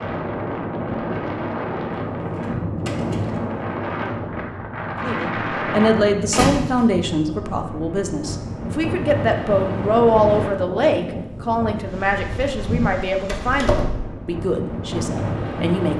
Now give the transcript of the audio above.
And had laid the solid foundations of a profitable business. If we could get that boat and row all over the lake, calling to the magic fishes, we might be able to find them. We could, she said, and you may